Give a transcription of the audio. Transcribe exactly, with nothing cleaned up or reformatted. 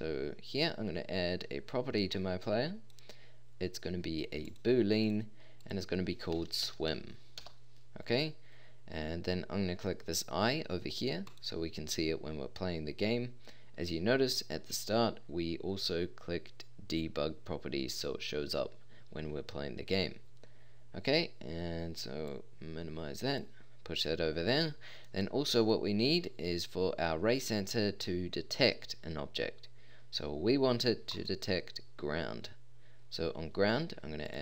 So here I'm going to add a property to my player. It's going to be a boolean, and it's going to be called swim. Okay, and then I'm going to click this eye over here so we can see it when we're playing the game. As you notice at the start, we also clicked debug properties so it shows up when we're playing the game. Okay, and so minimize that, push that over there. Then also what we need is for our ray sensor to detect an object. So we want it to detect ground. So on ground, I'm going to